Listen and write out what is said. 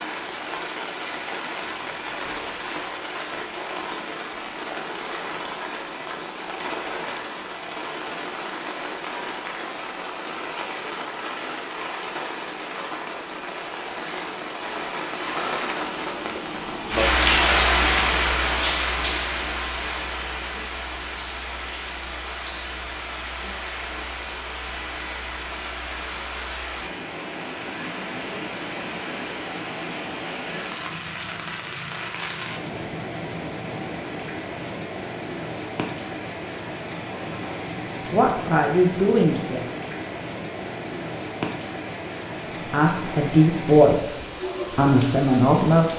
What are you doing here? Asked a deep voice. "I'm a Semenovna's